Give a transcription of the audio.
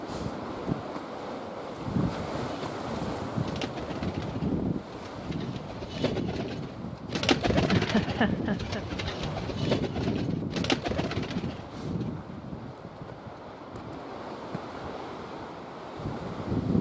(no speech)